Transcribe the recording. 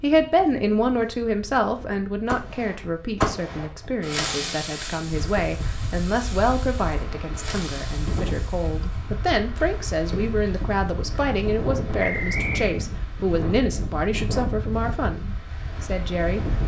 He had been in one or two himself, and would not care to repeat certain experiences that had come his way, unless well provided against hunger and bitter cold. "But then, Frank says we were in the crowd that was fighting, and it wasn't fair that Mr. Chase, who was an innocent party, should suffer from our fun," said Jerry.